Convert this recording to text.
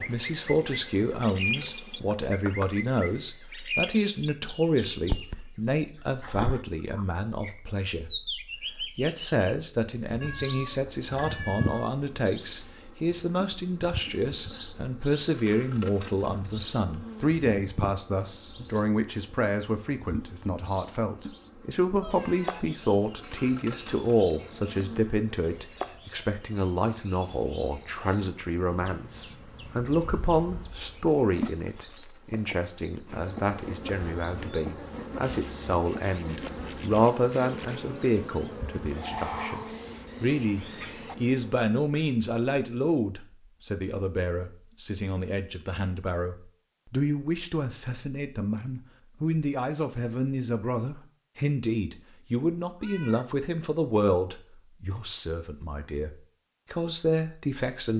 Mrs. Fortescue owns, what everybody knows, that he is notoriously, nay avowedly, a man of pleasure; yet says that in anything he sets his heart upon or undertakes, he is the most industrious and persevering mortal under the sun. 3 days passed thus, during which his prayers were frequent, if not heartfelt. It will probably be thought tedious to all such as dip into it, expecting a light novel or transitory romance, and look upon story in it, interesting as that is generally allowed to be, as its sole end, rather than as a vehicle to the instruction. "Really, he is by no means a light load," said the other bearer, sitting on the edge of the hand-barrow. "Do you wish to assassinate a man who in the eyes of heaven is a brother?" "Indeed, you would not be in love with him for the world. Your servant, my dear." "Because their defects are